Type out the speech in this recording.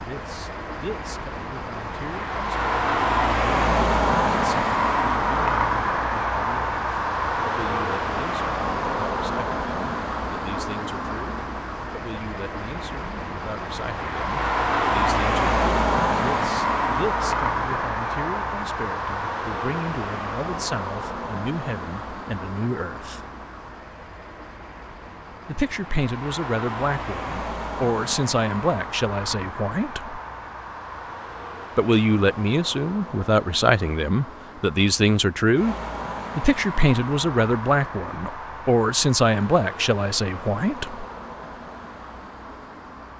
This coupled with an interior console consistent with the video. What will you let me, surrounded without recycled bin, that these things are true? What will you let me, surrounded without recycled bin, that these things are true? This coupled with that material prosperity will bring into our beloved South a new heaven and a new earth. The picture painted was a rather black one, or since I am black, shall I say white? But will you let me assume, without reciting them, that these things are true? The picture painted was a rather black one, or since I am black, shall I say white?